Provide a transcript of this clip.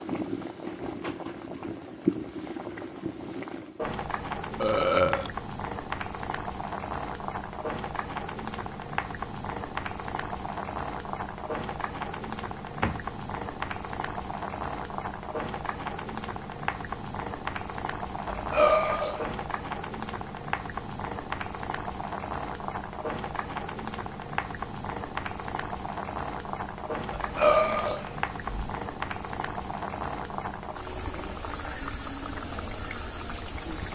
(no speech)